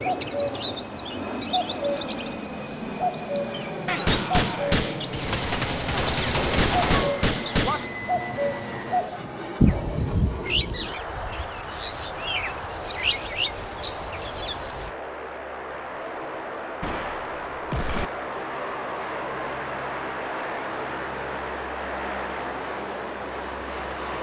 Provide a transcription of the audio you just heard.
(no speech)